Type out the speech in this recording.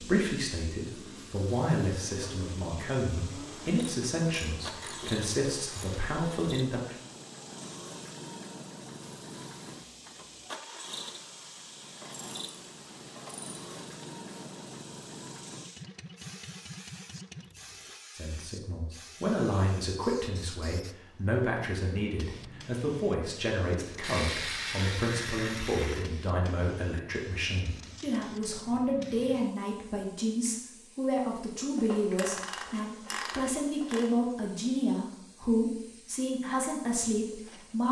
Briefly stated, the wireless system of Marconi, in its essentials, consists of a powerful induction. Signals. When a line is equipped in this way, no batteries are needed, as the voice generates the current on the principle employed in the dynamo electric machine. Love was haunted day and night by jinns who were of the true believers, and presently came out a genia who, seeing Hassan asleep,